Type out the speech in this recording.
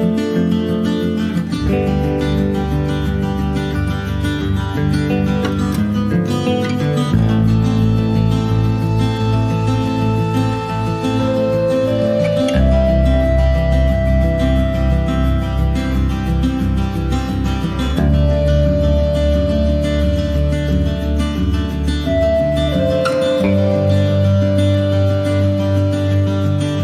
(no speech)